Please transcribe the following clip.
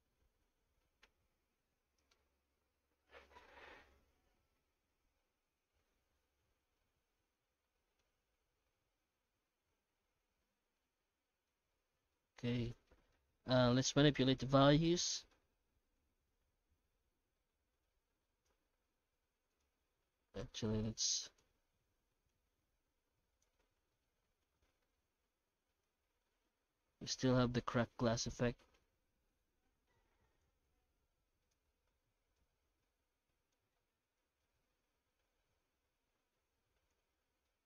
Okay, let's manipulate the values. Actually, let's we still have the cracked glass effect.